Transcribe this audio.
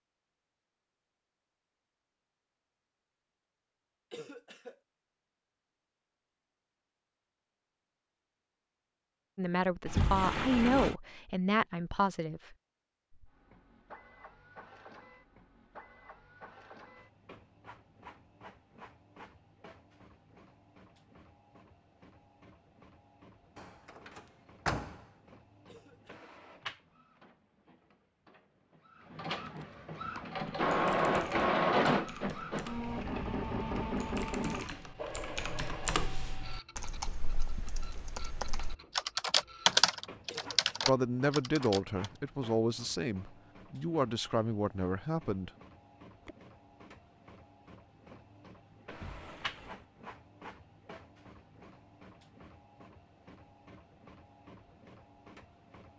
The matter with his paw, I know, and that I'm positive. But it never did alter. It was always the same. You are describing what never happened.